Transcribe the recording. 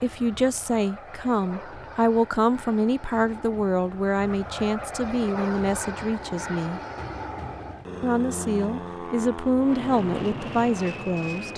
If you just say, "Come," I will come from any part of the world where I may chance to be when the message reaches me. On the seal is a plumed helmet with the visor closed.